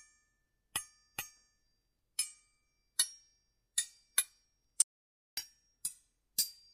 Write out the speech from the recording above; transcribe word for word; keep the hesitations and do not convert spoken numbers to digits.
(no speech)